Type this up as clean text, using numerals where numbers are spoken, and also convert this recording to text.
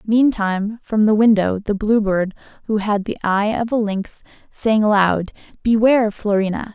Meantime, from the window, the bluebird, who had the eye of a lynx, sang aloud, "Beware, Florina!